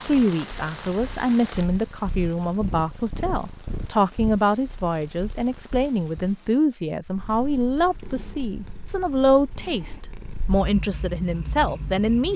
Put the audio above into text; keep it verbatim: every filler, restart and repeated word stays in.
Three weeks afterwards I met him in the coffee room of a Bath hotel, talking about his voyages, and explaining with enthusiasm how he loved the sea. A person of low taste, more interested in himself than in me.